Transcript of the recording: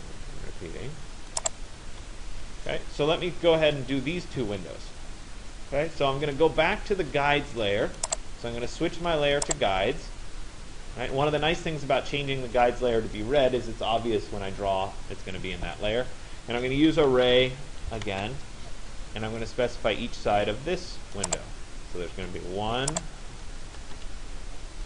Repeating. Okay, so let me go ahead and do these two windows. Okay, so I'm going to go back to the guides layer. So I'm going to switch my layer to guides. Right, one of the nice things about changing the guides layer to be red is it's obvious when I draw it's going to be in that layer. And I'm going to use array again, and I'm going to specify each side of this window. So there's going to be 1,